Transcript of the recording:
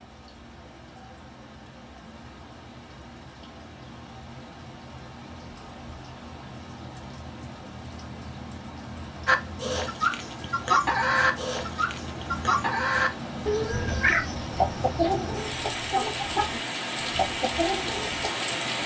(no speech)